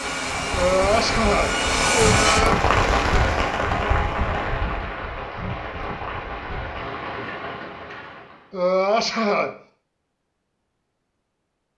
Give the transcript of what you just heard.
Acho que vai.